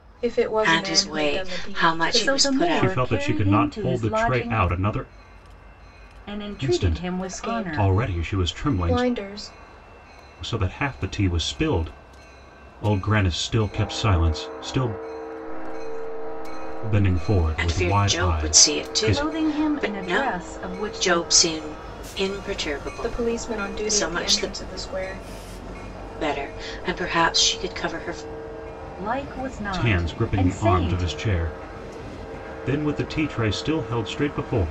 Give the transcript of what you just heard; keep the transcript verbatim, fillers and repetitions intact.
If it was and his weight, how much he was put out. She felt that she could not hold the tray out another and entreated him with honor. Already she was trembling, Blinders. so that half the tea was spilled. Old Grannis still kept silence, still bending forward and with wide Job eyes. Would see it too. Clothing him in a dress no, of which Job seemed imperturbable. The policeman on duty so at the much entrance the of the square. Better, and perhaps she could cover her. Like was not. His hands gripping the arms of his chair. Then, with the tea tray still held straight before